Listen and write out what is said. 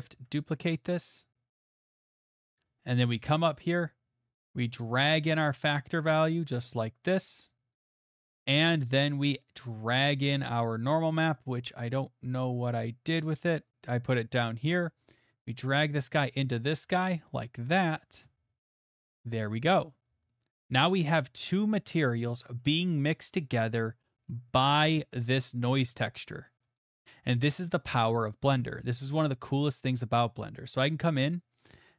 duplicate this. And then we come up here, we drag in our factor value just like this. And then we drag in our normal map, which I don't know what I did with it. I put it down here. We drag this guy into this guy like that. There we go. Now we have two materials being mixed together by this noise texture. And this is the power of Blender. This is one of the coolest things about Blender. So I can come in